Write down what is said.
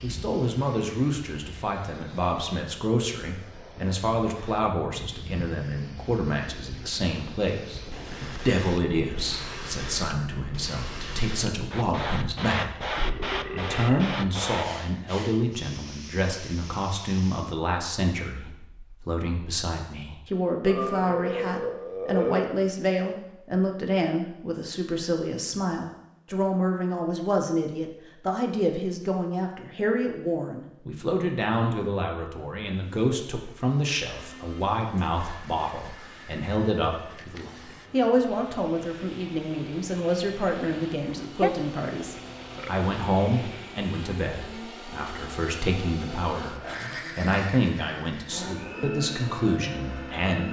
He stole his mother's roosters to fight them at Bob Smith's grocery, and his father's plow horses to enter them in quarter matches at the same place. "Devil it is," said Simon to himself, "to take such a wallop in his back." He turned and saw an elderly gentleman dressed in the costume of the last century, floating beside me. He wore a big flowery hat and a white lace veil, and looked at Anne with a supercilious smile. Jerome Irving always was an idiot. The idea of his going after Harriet Warren. We floated down to the laboratory, and the ghost took from the shelf a wide-mouthed bottle and held it up to the light. He always walked home with her from evening meetings and was her partner in the games at quilting parties. I went home and went to bed, after first taking the powder, and I think I went to sleep. At this conclusion, Anne